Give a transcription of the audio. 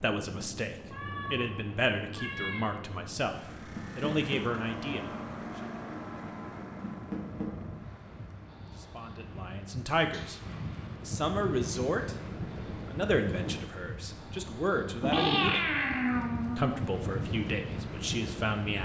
That was a mistake. It had been better to keep the remark to myself. It only gave her an idea. Despondent lions and tigers. Summer resort? Another invention of hers. Just words without any meaning. Comfortable for a few days, but she has found me out.